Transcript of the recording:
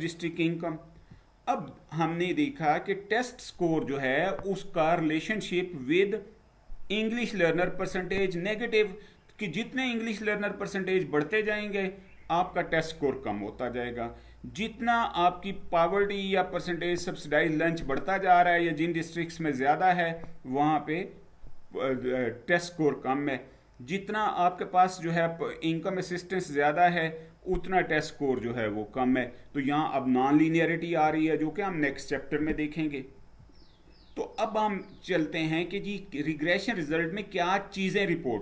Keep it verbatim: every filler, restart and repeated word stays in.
District income. अब हमने देखा कि टेस्ट स्कोर जो है उसका relationship with English learner percentage negative, कि जितने इंग्लिश लर्नर परसेंटेज बढ़ते जाएंगे आपका टेस्ट स्कोर कम होता जाएगा। जितना आपकी पॉवर्टी या परसेंटेज सब्सिडाइज लंच बढ़ता जा रहा है या जिन डिस्ट्रिक्ट्स में ज़्यादा है वहाँ पे टेस्ट स्कोर कम है। जितना आपके पास जो है इनकम असिस्टेंस ज़्यादा है उतना टेस्ट स्कोर जो है वो कम है। तो यहाँ अब नॉन लीनियरिटी आ रही है जो कि हम नेक्स्ट चैप्टर में देखेंगे। तो अब हम चलते हैं कि जी रिग्रेशन रिजल्ट में क्या चीज़ें रिपोर्ट